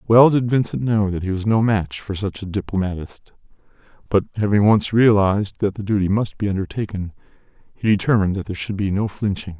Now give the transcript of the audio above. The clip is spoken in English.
Well did Vincent know that he was no match for such a diplomatist, but having once realized that the duty must be undertaken, he determined that there should be no flinching.